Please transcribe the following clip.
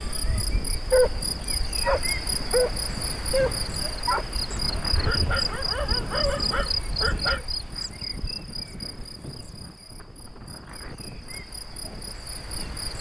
(no speech)